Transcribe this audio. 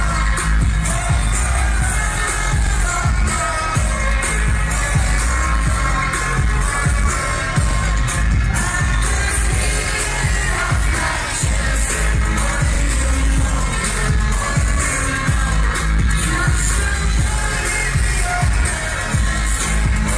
(no speech)